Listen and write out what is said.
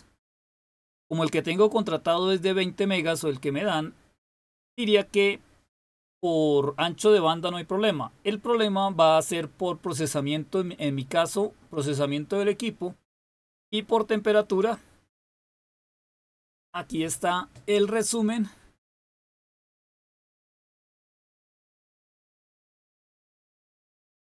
Como el que tengo contratado es de 20 megas o el que me dan, diría que por ancho de banda no hay problema. El problema va a ser por procesamiento, en mi caso, procesamiento del equipo, y por temperatura. Aquí está el resumen.